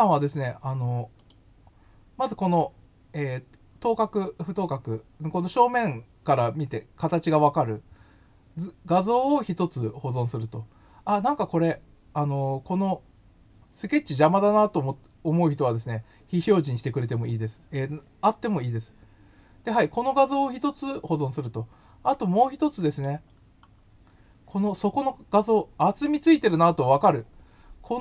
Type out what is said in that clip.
はですね、まずこの、等角不等角、この正面から見て形がわかる画像を一つ保存すると。なんかこれこのスケッチ邪魔だなと思う人はですね、非表示にしてくれてもいいです。あってもいいです。で、はい、この画像を一つ保存すると。あともう一つですね、そこの画像、厚みついてるなとわかる。